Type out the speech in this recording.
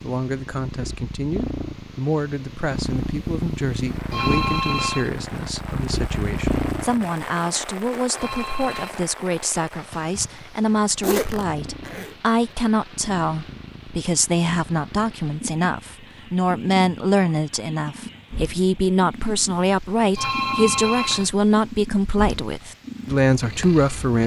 The longer the contest continued, the more did the press and the people of New Jersey awaken to the seriousness of the situation. Someone asked what was the purport of this great sacrifice, and the master replied, "I cannot tell, because they have not documents enough, nor men learned enough. If he be not personally upright, his directions will not be complied with." The lands are too rough for